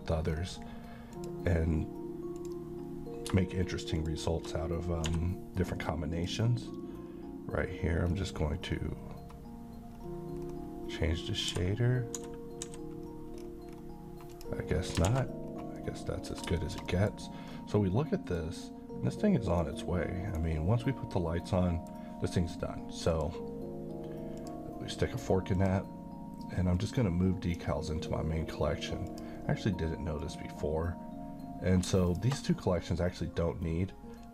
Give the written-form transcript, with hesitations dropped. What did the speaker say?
with others and make interesting results out of different combinations. Right here, I'm just going to change the shader. I guess not. I guess that's as good as it gets. So we look at this, and this thing is on its way. I mean, once we put the lights on, this thing's done. So we stick a fork in that, and I'm just gonna move decals into my main collection. I actually didn't know this before. And so these two collections actually don't need